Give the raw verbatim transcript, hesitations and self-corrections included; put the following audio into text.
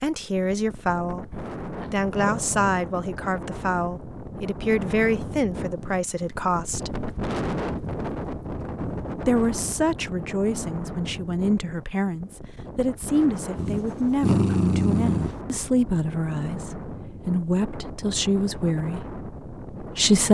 And here is your fowl." Danglars sighed while he carved the fowl. It appeared very thin for the price it had cost. There were such rejoicings when she went in to her parents that it seemed as if they would never come to an end. Sleep out of her eyes, and wept till she was weary. She said,